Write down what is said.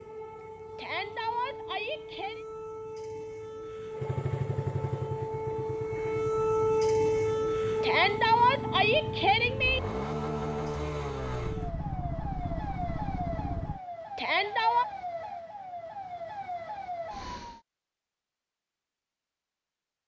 $10? Are you kidding? $10? Are you kidding me? $10?